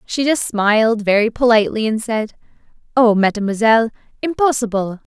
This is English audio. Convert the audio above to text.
She just smiled very politely and said, "Oh, mademoiselle, impossible."